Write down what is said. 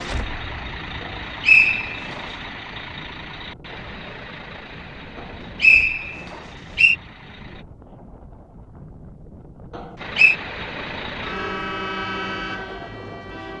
(no speech)